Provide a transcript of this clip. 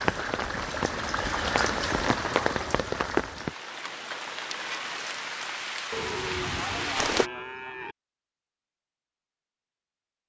(no speech)